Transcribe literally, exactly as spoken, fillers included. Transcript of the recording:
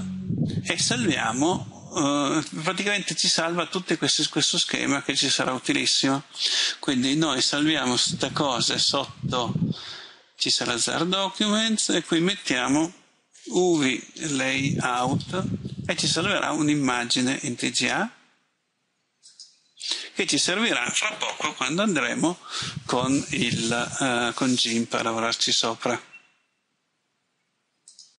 e salviamo, uh, praticamente ci salva tutto questo, questo schema che ci sarà utilissimo. Quindi noi salviamo queste cose sotto, ci sarà Zar Documents e qui mettiamo U V Layout e ci salverà un'immagine in T G A che ci servirà fra poco quando andremo con, il, uh, con GIMP a lavorarci sopra.